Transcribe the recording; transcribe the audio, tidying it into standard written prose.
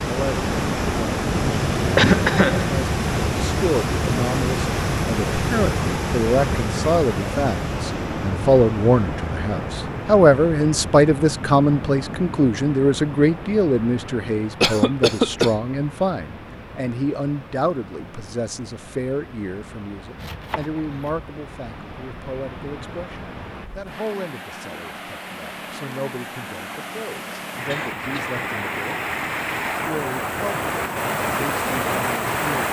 Scored anomalous and apparently irreconcilable facts and followed Warner to the house. However, in spite of this commonplace conclusion, there is a great deal in Mr. Hayes' poem that is strong and fine, and he undoubtedly possesses a fair ear for music and a remarkable faculty of poetical expression. That whole end of the cellar is kept locked, so nobody can get at the clothes. Then the keys left in the door.